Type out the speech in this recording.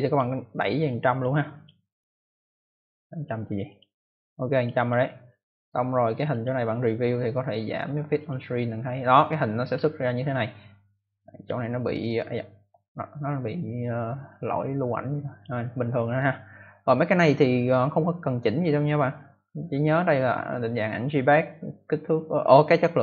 Thì các bạn đẩy về 100 luôn ha. 100 thì gì? Ok, 100 rồi đấy. Xong rồi cái hình chỗ này bạn review thì có thể giảm cái fit on screen đừng thấy. Đó, cái hình nó sẽ xuất ra như thế này. Chỗ này nó bị nó bị lỗi lưu ảnh bình thường nữa ha. Rồi mấy cái này thì không có cần chỉnh gì đâu nha bạn. Chỉ nhớ đây là định dạng ảnh JPEG, kích thước cái chất lượng